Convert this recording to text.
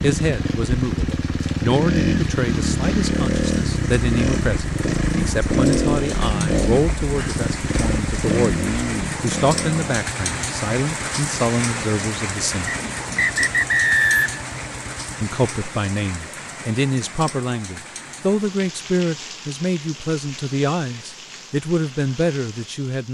His head was immovable, nor did he betray the slightest consciousness that any were present, except when his haughty eye rolled toward the dusky forms of the warriors, who stalked in the background, silent and sullen observers of the scene. And culprit by name, and in his proper language, though the Great Spirit has made you pleasant to the eyes, it would have been better that you had